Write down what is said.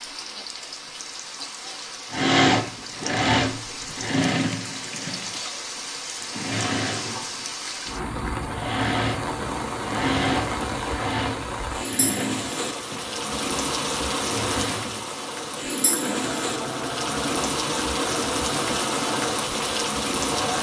(no speech)